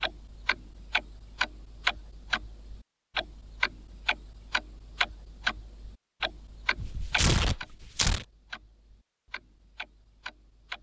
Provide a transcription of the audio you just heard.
(no speech)